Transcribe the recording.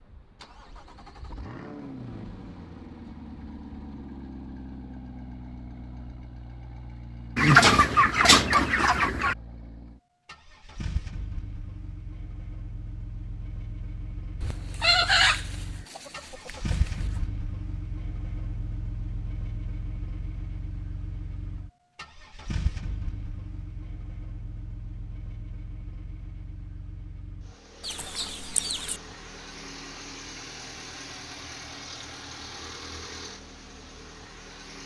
(no speech)